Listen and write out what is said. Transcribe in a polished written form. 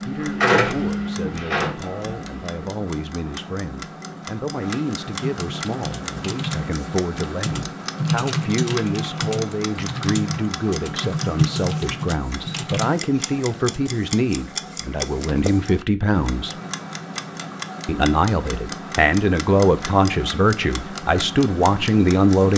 Peter is poor, said Milton Paul, and I have always been his friend. And though my means to give are small, the least I can afford to lend. How few in this cold age of greed do good except on selfish grounds, but I can feel for Peter's need, and I will lend him £50. Annihilated, and in a glow of conscious virtue, I stood watching the unloading